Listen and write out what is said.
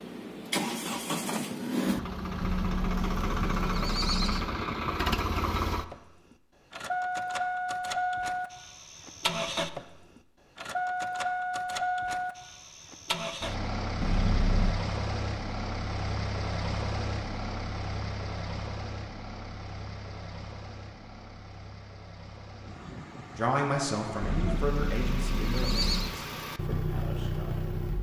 Drawing myself from any further agency in the